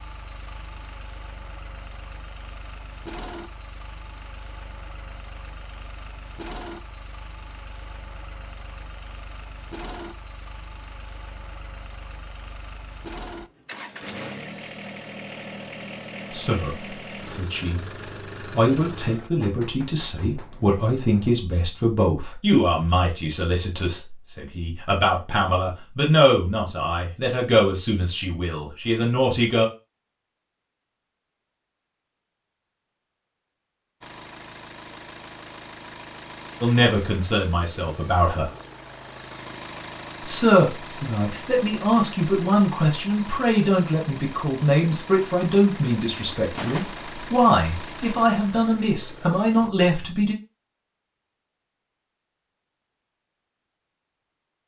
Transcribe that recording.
"Sir," said she, "I will take the liberty to say what I think is best for both." "You are mighty solicitous," said he, "about Pamela, but no, not I. Let her go as soon as she will. She is a naughty girl." "I'll never concern myself about her." "Sir," said I, "let me ask you but one question, and pray don't let me be called names for it, for I don't mean disrespectfully. Why, if I have done amiss, am I not left to be